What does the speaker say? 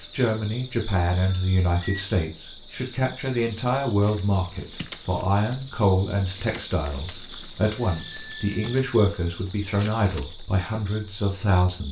Germany, Japan and the United States should capture the entire world market for iron, coal and textiles. At once the English workers would be thrown idle by hundreds of thousands.